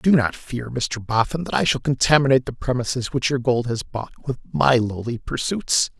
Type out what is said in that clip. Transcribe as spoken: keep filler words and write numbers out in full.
Do not fear, Mister Boffin, that I shall contaminate the premises which your gold has bought with my lowly pursuits.